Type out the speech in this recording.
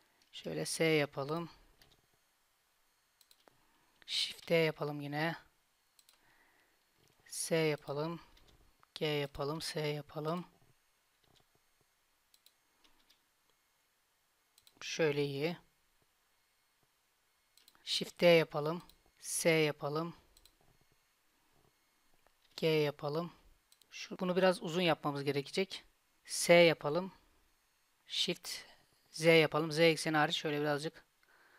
Şöyle S yapalım. Shift D yapalım yine. S yapalım. G yapalım. S yapalım. Şöyle iyi. Shift D yapalım. S yapalım. G yapalım. Bunu biraz uzun yapmamız gerekecek. S yapalım. Shift Z yapalım. Z ekseni hariç şöyle birazcık